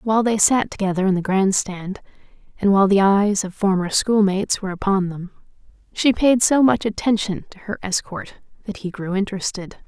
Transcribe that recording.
While they sat together in the grandstand, and while the eyes of former schoolmates were upon them, she paid so much attention to her escort that he grew interested.